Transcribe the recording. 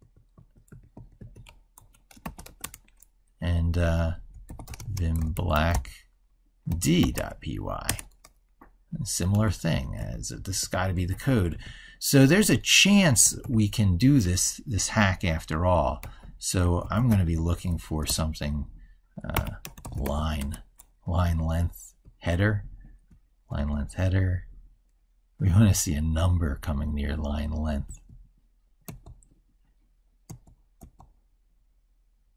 and vim black d.py. Similar thing, as this has got to be the code. So there's a chance we can do this hack after all. So I'm going to be looking for something line length header. Line length header. We want to see a number coming near line length.